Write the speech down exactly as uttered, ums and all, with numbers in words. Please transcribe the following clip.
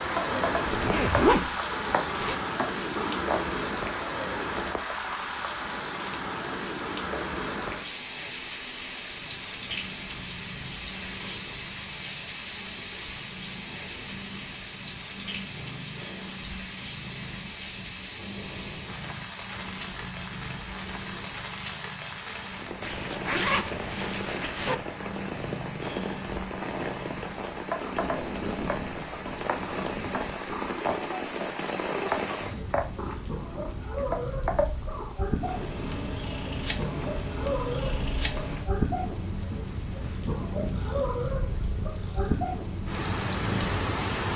(no speech)